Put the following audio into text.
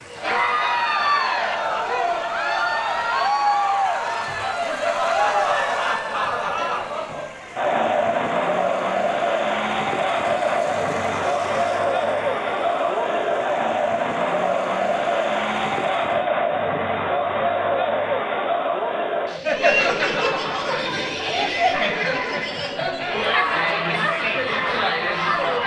(no speech)